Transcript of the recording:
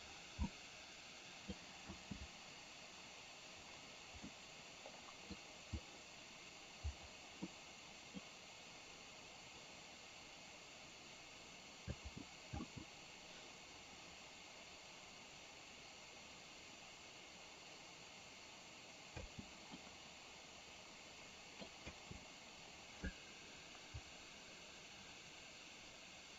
(no speech)